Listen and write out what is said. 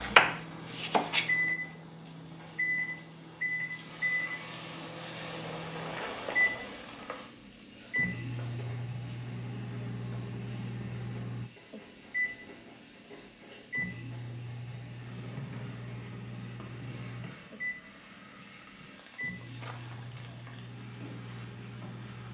(no speech)